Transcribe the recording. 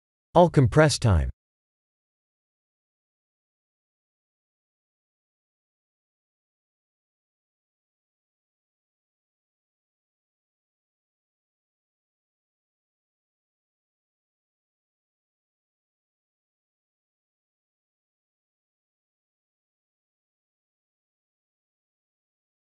All compress time.